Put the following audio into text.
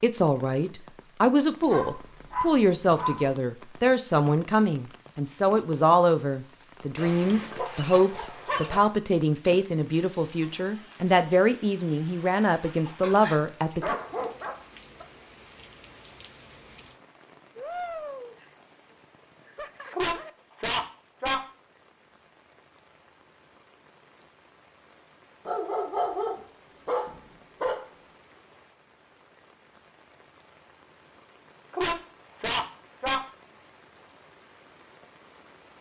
It's all right. I was a fool. Pull yourself together. There's someone coming. And so it was all over. The dreams, the hopes, the palpitating faith in a beautiful future. And that very evening he ran up against the lover at the